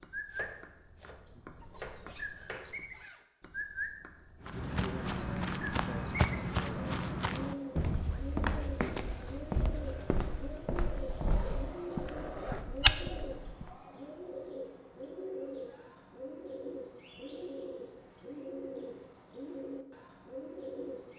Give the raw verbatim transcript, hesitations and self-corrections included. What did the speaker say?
(no speech)